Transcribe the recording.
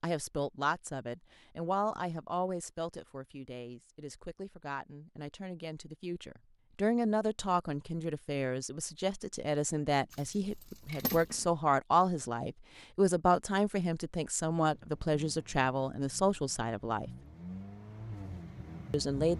I have spilt lots of it, and while I have always felt it for a few days, it is quickly forgotten, and I turn again to the future. During another talk on kindred affairs, it was suggested to Edison that, as he had worked so hard all his life, it was about time for him to think somewhat of the pleasures of travel and the social side of life, and laid